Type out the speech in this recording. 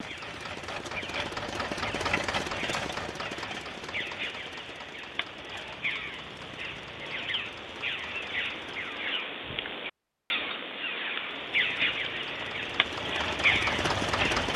(no speech)